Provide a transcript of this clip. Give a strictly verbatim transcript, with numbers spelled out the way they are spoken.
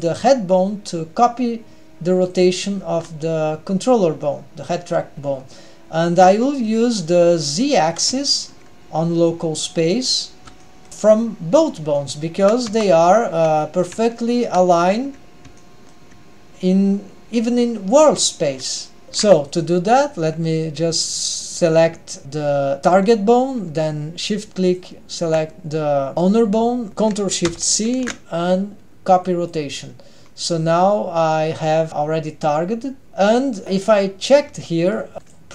the head bone to copy the rotation of the controller bone, the head track bone. And I will use the z-axis on local space from both bones because they are uh, perfectly aligned in even in world space. So to do that, let me just select the target bone, then shift click, select the owner bone, control shift C and copy rotation. So now I have already targeted, and if I checked here,